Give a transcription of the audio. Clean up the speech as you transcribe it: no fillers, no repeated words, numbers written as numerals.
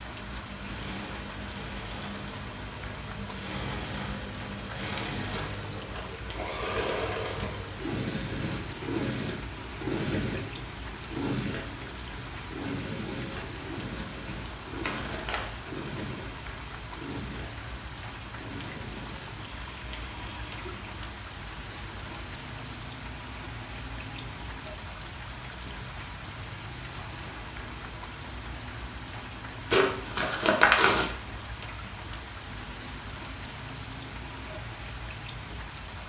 (no speech)